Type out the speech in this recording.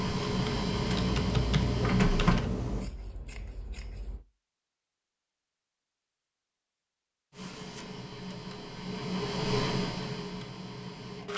(no speech)